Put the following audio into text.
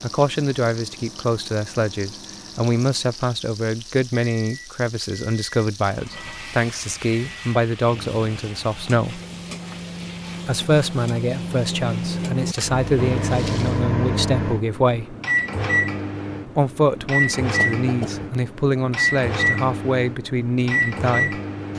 I caution the drivers to keep close to their sledges, and we must have passed over a good many crevices undiscovered by us, thanks to ski and by the dogs owing to the soft snow. As first man I get first chance, and it's decidedly exciting not knowing which step will give way. On foot one sinks to the knees, and if pulling on a sledge to halfway between knee and thigh,